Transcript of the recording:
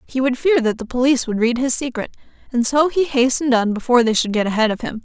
He would fear that the police would read his secret, and so he hastened on before they should get ahead of him.